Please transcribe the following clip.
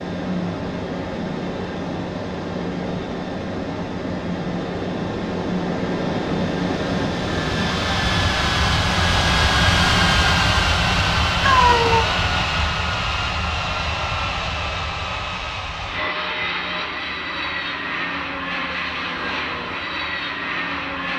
(no speech)